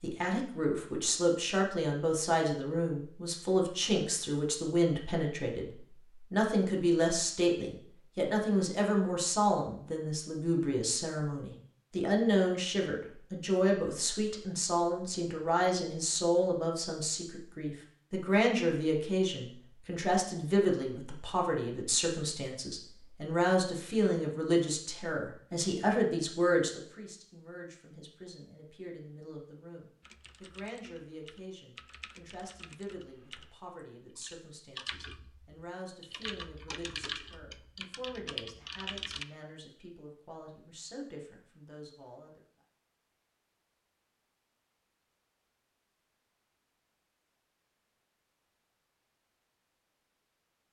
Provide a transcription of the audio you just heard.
The attic roof, which sloped sharply on both sides of the room, was full of chinks through which the wind penetrated. Nothing could be less stately, yet nothing was ever more solemn than this lugubrious ceremony. The unknown shivered. A joy both sweet and solemn seemed to rise in his soul above some secret grief. The grandeur of the occasion contrasted vividly with the poverty of its circumstances, and roused a feeling of religious terror. As he uttered these words, the priest emerged from his prison and appeared in the middle of the room. The grandeur of the occasion contrasted vividly with the poverty of its circumstances, and roused a feeling of religious terror. In former days, the habits and manners of people of quality were so different from those of all other classes.